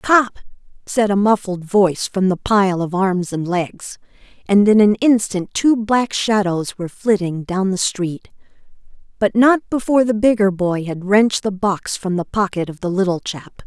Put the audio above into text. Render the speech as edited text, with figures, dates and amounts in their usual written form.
"Cop!" said a muffled voice from the pile of arms and legs, and in an instant 2 black shadows were flitting down the street. But not before the bigger boy had wrenched the box from the pocket of the little chap.